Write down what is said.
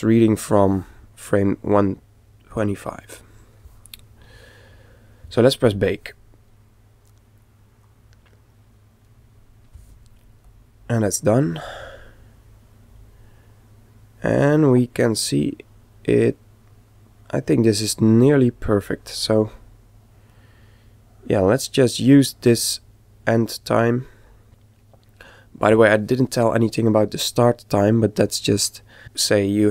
reading from frame 125. So let's press bake. And that's done. And we can see it. I think this is nearly perfect. So yeah, let's just use this end time. By the way, I didn't tell anything about the start time, but that's just say you